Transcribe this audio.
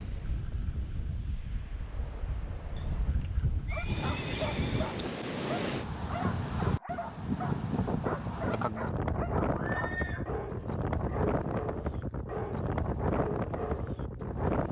(no speech)